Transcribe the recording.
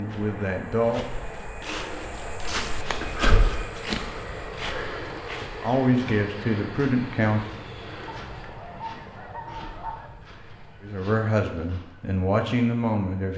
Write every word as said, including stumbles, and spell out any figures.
with that dart. Always gives to the prudent counsel of her husband, and watching the moment of